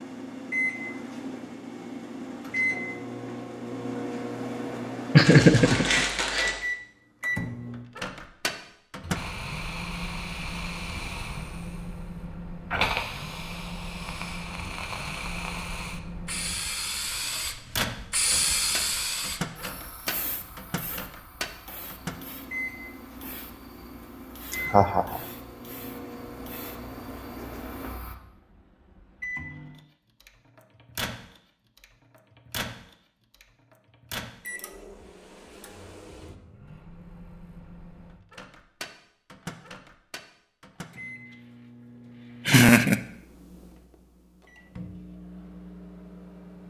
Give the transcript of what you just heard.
Haha.